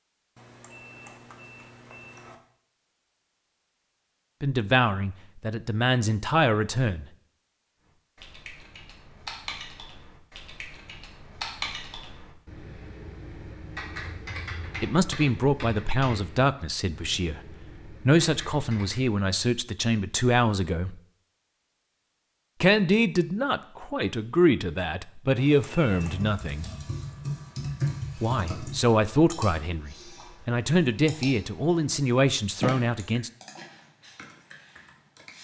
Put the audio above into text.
been devouring that it demands entire return. It must have been brought by the powers of darkness, said Bashir. No such coffin was here when I searched the chamber 2 hours ago. Candide did not quite agree to that, but he affirmed nothing. Why, so I thought, cried Henry, and I turned a deaf ear to all insinuations thrown out against